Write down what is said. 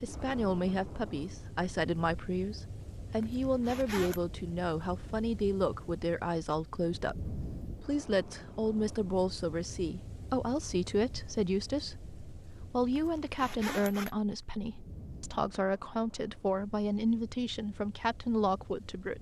The spaniel may have puppies, I said in my prayers, and he will never be able to know how funny they look with their eyes all closed up. Please let old Mr. Bolsover see. Oh, I'll see to it, said Eustace. While you and the captain earn an honest penny, dogs are accounted for by an invitation from Captain Lockwood to bridge.